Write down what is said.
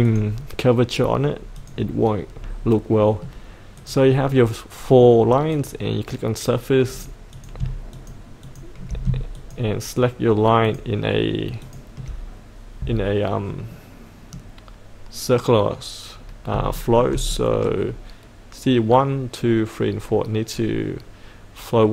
curvature on it, it won't look well. So you have your 4 lines and you click on surface and select your line in a circular flow. So see 1, 2, 3 and 4 need to flow